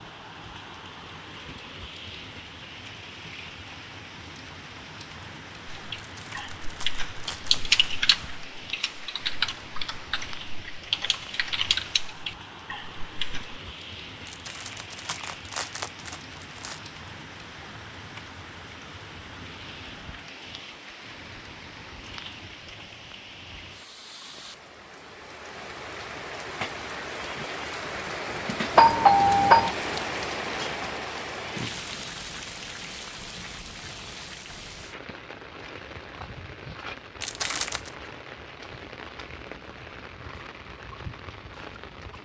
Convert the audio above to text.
(no speech)